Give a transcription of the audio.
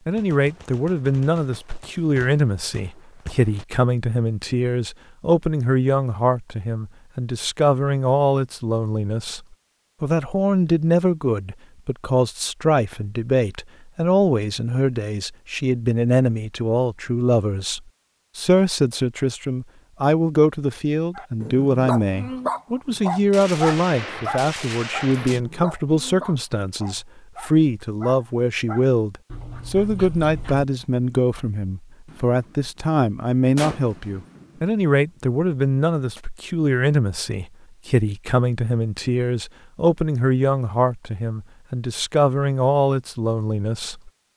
At any rate, there would have been none of this peculiar intimacy. Kitty coming to him in tears, opening her young heart to him, and discovering all its loneliness. For that horn did never good, but caused strife and debate, and always in her days she had been an enemy to all true lovers. "Sir," said Sir Tristram, "I will go to the field, and do what I may." What was a year out of her life, if afterward she would be in comfortable circumstances, free to love where she willed? So the good knight bade his men go from him, "For at this time I may not help you." At any rate, there would have been none of this peculiar intimacy. Kitty coming to him in tears, opening her young heart to him, and discovering all its loneliness.